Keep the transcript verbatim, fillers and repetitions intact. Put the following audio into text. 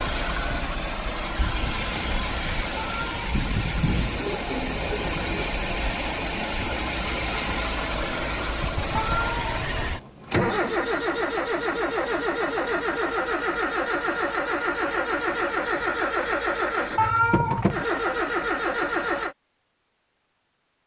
(no speech)